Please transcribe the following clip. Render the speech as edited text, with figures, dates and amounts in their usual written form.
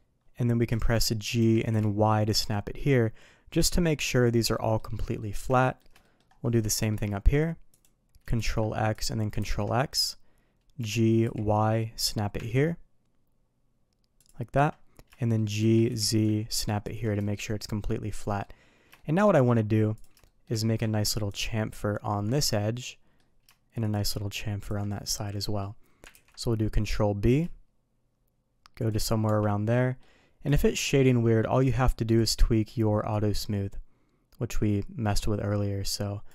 and then we can press G and then Y to snap it here, just to make sure these are all completely flat. We'll do the same thing up here, Control X and then Control X, G, Y, snap it here, like that, and then G, Z, snap it here to make sure it's completely flat. And now what I want to do is make a nice little chamfer on this edge, and a nice little chamfer on that side as well. So we'll do Control B, go to somewhere around there, and if it's shading weird, all you have to do is tweak your auto smooth, which we messed with earlier. So